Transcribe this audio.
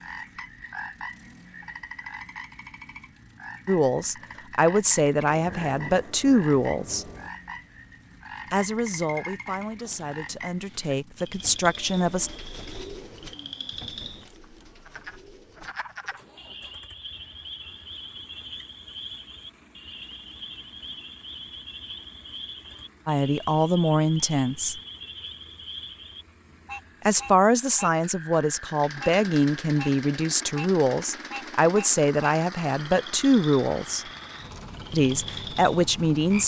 rules, I would say that I have had but 2 rules. As a result, we finally decided to undertake the construction of a society all the more intense. As far as the science of what is called begging can be reduced to rules, I would say that I have had but 2 rules. At which meetings